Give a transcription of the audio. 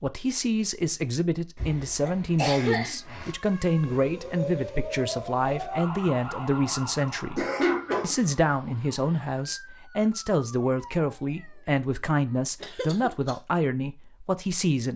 What he sees is exhibited in the 17 volumes, which contain great and vivid pictures of life at the end of the recent century. He sits down in his own house and tells the world carefully and with kindness, though not without irony, what he sees in